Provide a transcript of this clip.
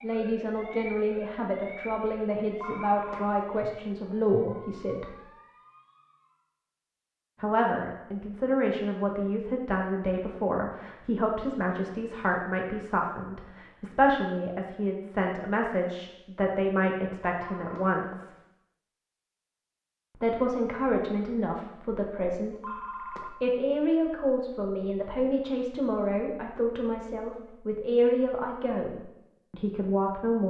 "Ladies are not generally in the habit of troubling their heads about dry questions of law," he said. However, in consideration of what the youth had done the day before, he hoped His Majesty's heart might be softened, especially as he had sent a message that they might expect him at once. That was encouragement enough for the present. If Ariel calls for me in the pony chase tomorrow, I thought to myself, with Ariel I go. He could walk no more.